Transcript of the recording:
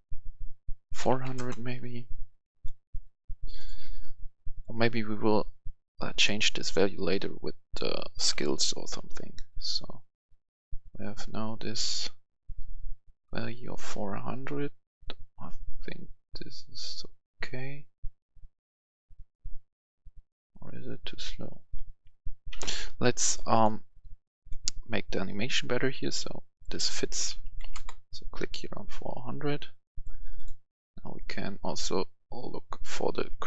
400 maybe. Or maybe we will change this value later with skills or something. So we have now this value of 400. I think this is okay. Or is it too slow? Let's make the animation better here so this fits. So click here on 400. Now we can also look for the